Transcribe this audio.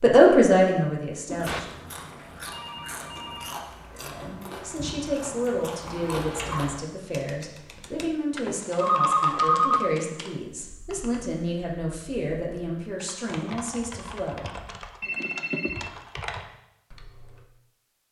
But though presiding over the establishment, since she takes little to do with its domestic affairs, leaving them to a skilled housekeeper who carries the keys, Miss Linton need have no fear that the impure stream will cease to flow.